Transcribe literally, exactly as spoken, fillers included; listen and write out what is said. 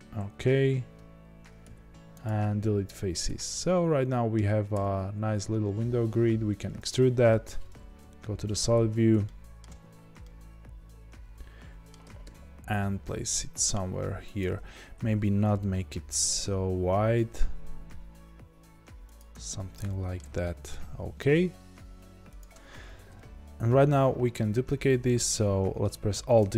Okay, and delete faces. So right now we have a nice little window grid. We can extrude that, go to the solid view and place it somewhere here. Maybe not make it so wide, something like that. Okay, and right now we can duplicate this, so let's press Alt